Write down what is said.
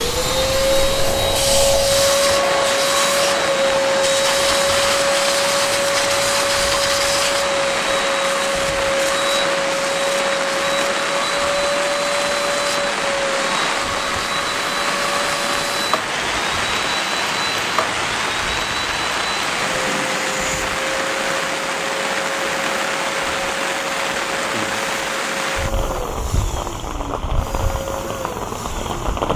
(no speech)